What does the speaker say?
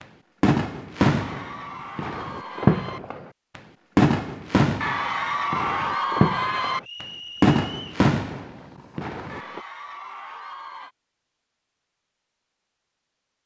(no speech)